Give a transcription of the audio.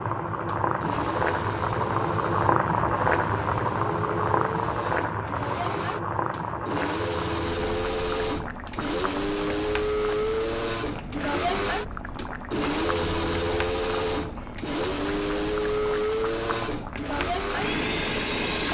(no speech)